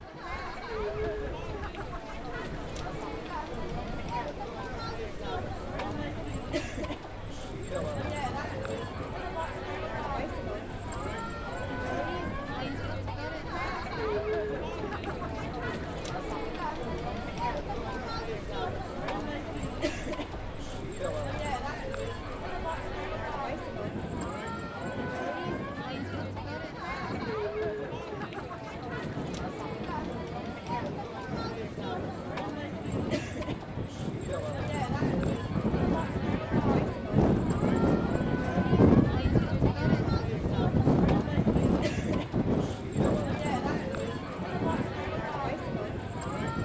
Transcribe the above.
(no speech)